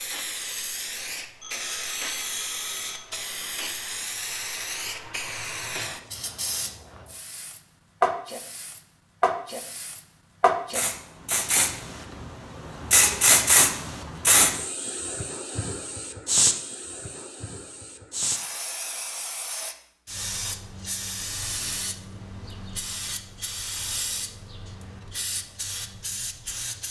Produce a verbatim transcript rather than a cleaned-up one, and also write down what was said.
(no speech)